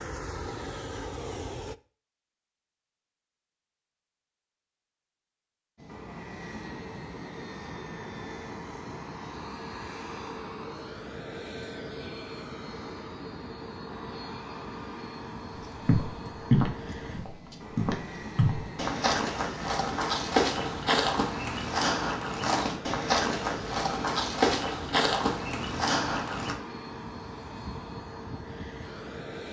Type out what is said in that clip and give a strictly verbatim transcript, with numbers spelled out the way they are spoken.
(no speech)